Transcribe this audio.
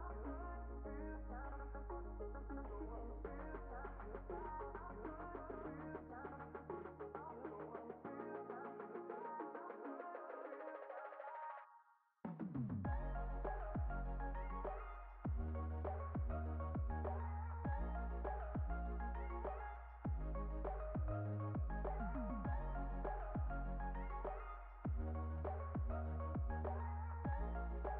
(no speech)